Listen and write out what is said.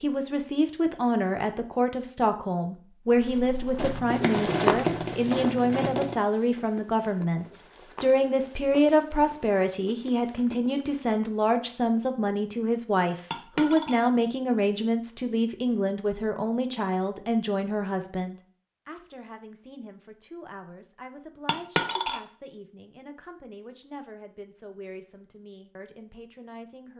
He was received with honour at the court of Stockholm, where he lived with the Prime Minister in the enjoyment of a salary from the government. During this period of prosperity he had continued to send large sums of money to his wife, who was now making arrangements to leave England with her only child and join her husband. After having seen him for 2 hours, I was obliged to pass the evening in a company which never had been so wearisome to me. In patronizing her